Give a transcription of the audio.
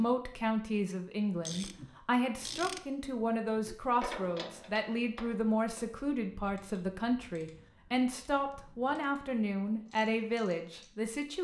remote counties of England, I had struck into one of those crossroads that lead through the more secluded parts of the country, and stopped one afternoon at a village, the situation